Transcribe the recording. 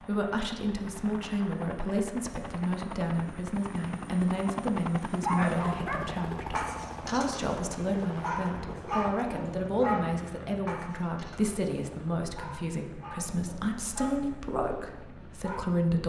We were ushered into a small chamber where a police inspector noted down our prisoner's name and the names of the men with whose murder they had been charged. Carl's job was to learn my way about, though I reckon that of all the mazes that ever were contrived, this city is the most confusing. Christmas, I'm stone broke, said Clorinda